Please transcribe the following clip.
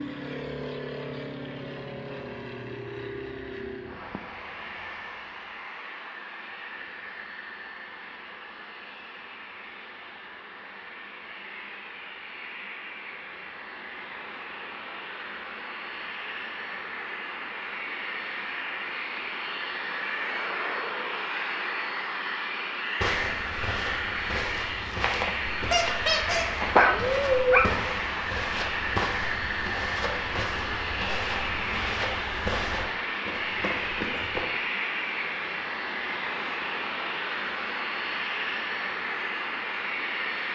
(no speech)